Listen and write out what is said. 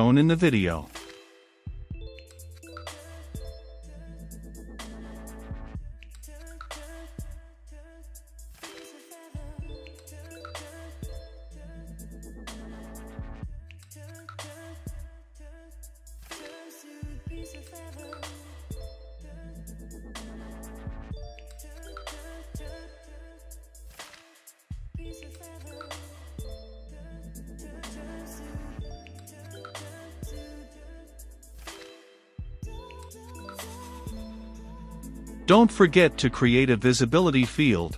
shown in the video. Don't forget to create a visibility field.